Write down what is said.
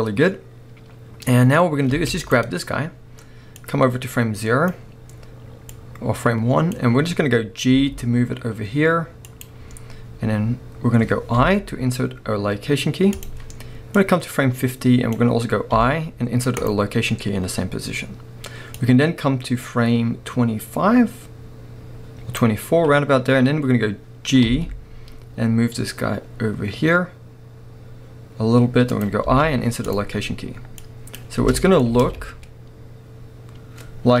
really good. And now what we're going to do is just grab this guy, come over to frame 0 or frame 1, and we're just going to go G to move it over here. And then we're going to go I to insert a location key. We're going to come to frame 50, and we're going to also go I and insert a location key in the same position. We can then come to frame 25 or 24, round about there, and then we're going to go G and move this guy over here a little bit. And we're going to go I and insert a location key. So it's going to look like